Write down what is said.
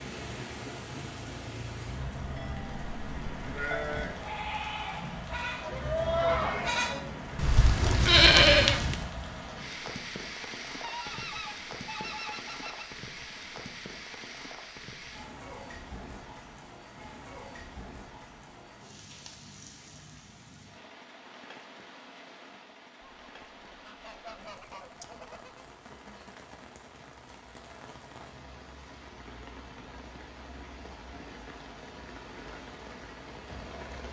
(no speech)